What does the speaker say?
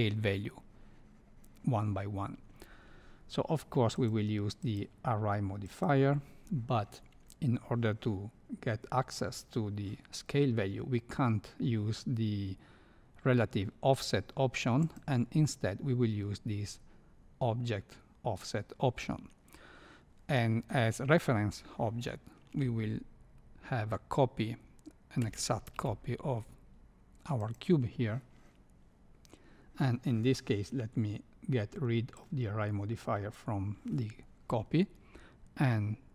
scale value 1 by 1. So of course we will use the array modifier, but in order to get access to the scale value, we can't use the relative offset option, and instead we will use this object offset option. And as reference object, we will have a copy, an exact copy of our cube here. And in this case, let me get rid of the array modifier from the copy and